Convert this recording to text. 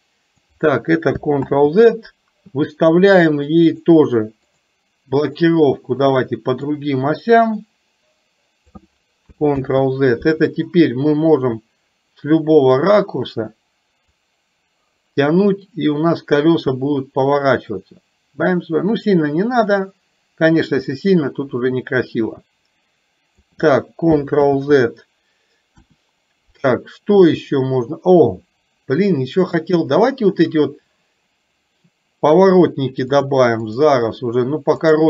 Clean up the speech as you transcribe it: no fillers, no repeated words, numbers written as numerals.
Так, это Ctrl-Z. Выставляем ей тоже блокировку. Давайте по другим осям. Ctrl-Z. Это теперь мы можем с любого ракурса тянуть, и у нас колеса будут поворачиваться. Ну, сильно не надо. Конечно, если сильно, тут уже некрасиво. Так, Ctrl-Z. Так, что еще можно? О, блин, еще хотел. Давайте вот эти вот поворотники добавим. Зараз уже, ну, покороче.